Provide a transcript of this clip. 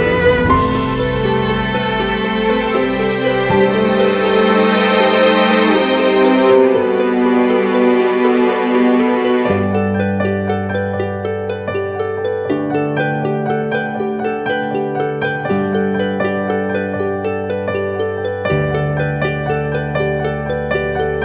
(no speech)